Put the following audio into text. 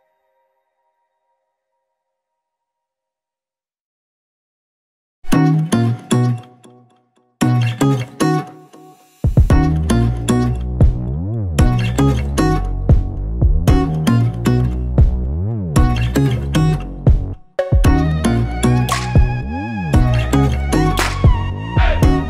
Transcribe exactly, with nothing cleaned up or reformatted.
(no speech)